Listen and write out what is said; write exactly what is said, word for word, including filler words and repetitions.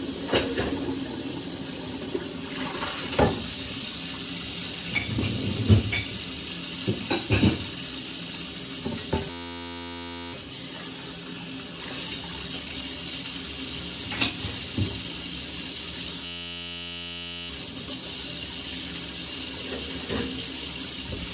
(no speech)